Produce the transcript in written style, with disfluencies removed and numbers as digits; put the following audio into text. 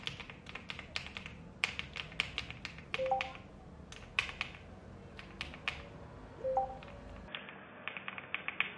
(no speech)